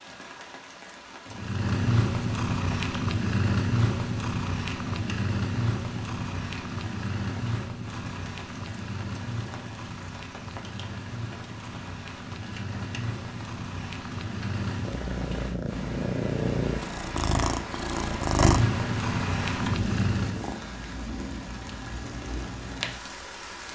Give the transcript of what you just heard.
(no speech)